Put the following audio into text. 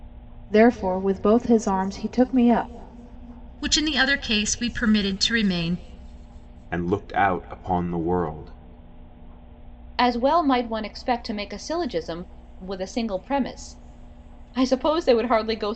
Therefore with both his arms he took me up, which in the other case we permitted to remain, and looked out upon the world. As well might one expect to make a syllogism with a single premise. I suppose they would hardly go